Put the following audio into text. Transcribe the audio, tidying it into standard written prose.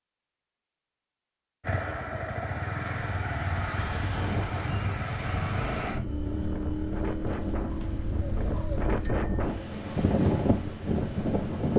(no speech)